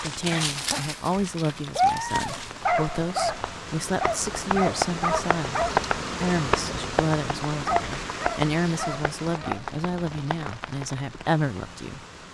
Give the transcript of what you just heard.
Britannia, I have always loved you as my son. Porthos, we slept 6 years side by side. Aramis, such brother as well as I. And Aramis has once loved you, as I love you now, and as I have ever loved you.